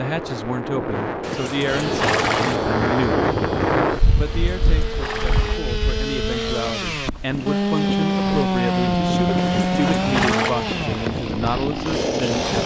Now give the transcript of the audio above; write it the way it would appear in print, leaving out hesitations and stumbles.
The hatches weren't open, so the air inside was anything but new. But the air tanks were kept full for any eventuality, and would function appropriately to shoot a few cubic meters of oxygen into the Nautilus's then